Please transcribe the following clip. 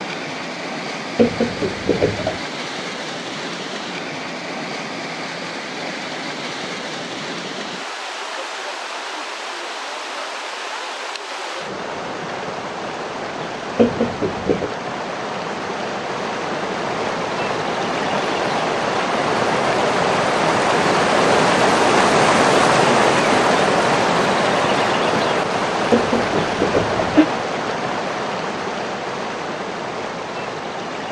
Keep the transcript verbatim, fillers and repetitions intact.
(no speech)